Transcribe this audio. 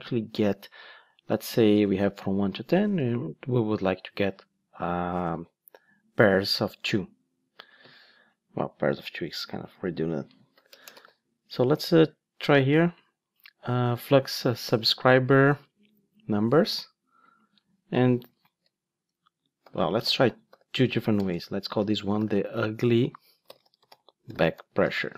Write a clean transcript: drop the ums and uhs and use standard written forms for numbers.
actually get, let's say we have from 1 to 10, and we would like to get pairs of 2. Well, pairs of 2 is kind of redundant. So let's try here. Flux subscriber numbers, and well, let's try 2 different ways. Let's call this one the ugly back pressure.